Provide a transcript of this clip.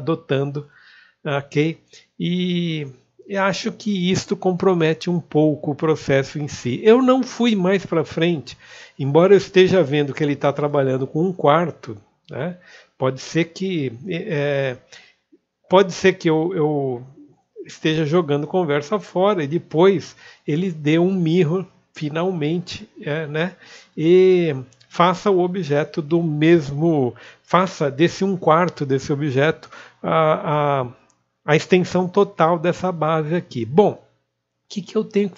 adotando, ok? E eu acho que isto compromete um pouco o processo em si. Eu não fui mais para frente, embora eu esteja vendo que ele está trabalhando com 1/4, né? Pode ser que eu esteja jogando conversa fora e depois ele dê um mirror finalmente, né? E faça o objeto do mesmo, faça desse 1/4 desse objeto a extensão total dessa base aqui. Bom, o que eu tenho que